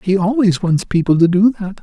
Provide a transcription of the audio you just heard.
He always wants people to do that.